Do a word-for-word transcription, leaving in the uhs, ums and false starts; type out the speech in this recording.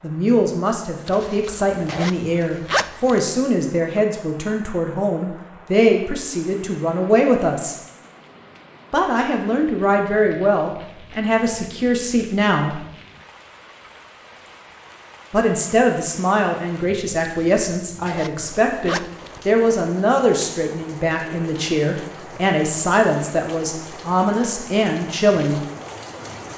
The mules must have felt the excitement in the air, for as soon as their heads were turned toward home, they proceeded to run away with us. But I have learned to ride very well, and have a secure seat now. But instead of the smile and gracious acquiescence I had expected, there was another straightening back in the chair, and a silence that was ominous and chilling.